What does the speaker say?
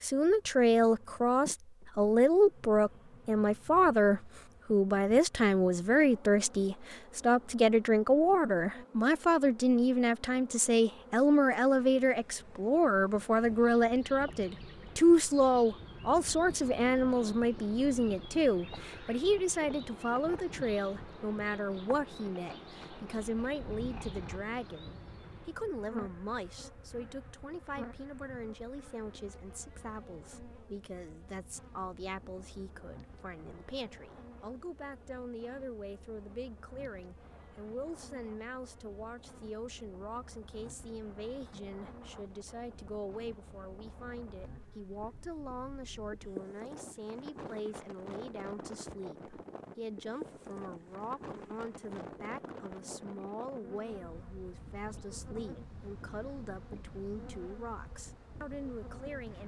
Soon the trail crossed a little brook, and my father, who by this time was very thirsty, stopped to get a drink of water. My father didn't even have time to say Elmer Elevator Explorer before the gorilla interrupted. Too slow. All sorts of animals might be using it too, but he decided to follow the trail no matter what he met, because it might lead to the dragon. He couldn't live on mice, so he took 25 peanut butter and jelly sandwiches and 6 apples, because that's all the apples he could find in the pantry. I'll go back down the other way through the big clearing, and we'll send Mouse to watch the ocean rocks in case the invasion should decide to go away before we find it. He walked along the shore to a nice sandy place and lay down to sleep. He had jumped from a rock onto the back of a small whale who was fast asleep and cuddled up between 2 rocks. Out into a clearing and